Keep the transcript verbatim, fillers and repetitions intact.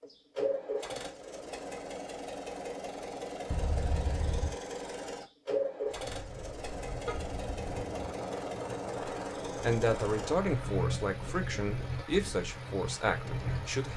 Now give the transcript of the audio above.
And that a retarding force like friction, if such force acted, should